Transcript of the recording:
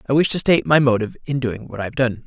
I wish to state my motive in doing what I've done.